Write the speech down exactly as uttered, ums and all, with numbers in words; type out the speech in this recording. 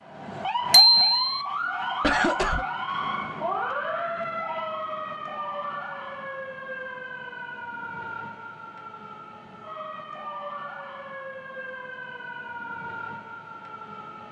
(no speech)